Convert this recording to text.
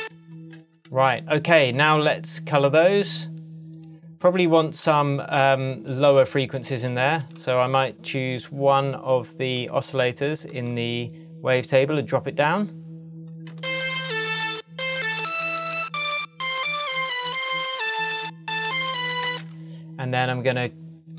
Right, okay, now let's colour those. Probably want some lower frequencies in there, so I might choose one of the oscillators in the wavetable and drop it down. And then I'm going to